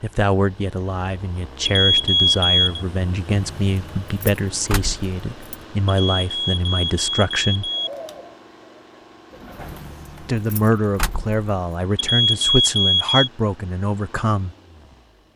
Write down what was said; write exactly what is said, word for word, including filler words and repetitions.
If thou wert yet alive, and yet cherished a desire of revenge against me, it would be better satiated in my life than in my destruction. After the murder of Clerval, I returned to Switzerland, heartbroken and overcome.